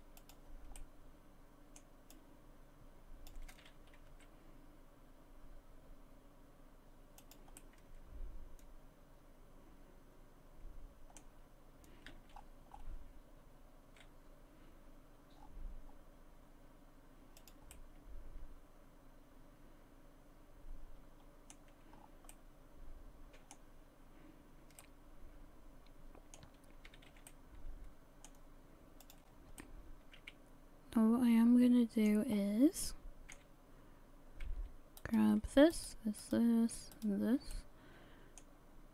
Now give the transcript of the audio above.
What I am gonna do is grab this, and this,